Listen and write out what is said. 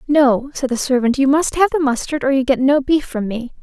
"No," said the servant, "you must have the mustard or you get no beef from me."